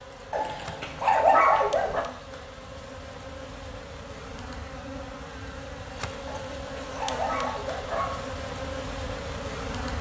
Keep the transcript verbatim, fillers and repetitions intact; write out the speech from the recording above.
(no speech)